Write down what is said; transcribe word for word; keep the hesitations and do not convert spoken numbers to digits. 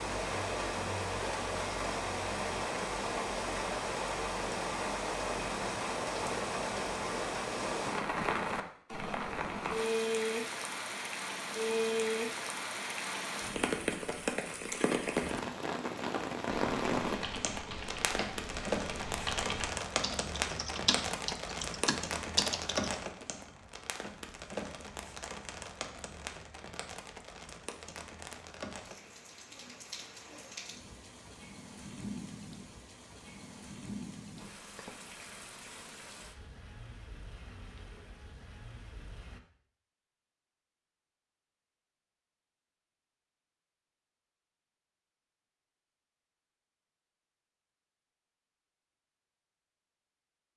(no speech)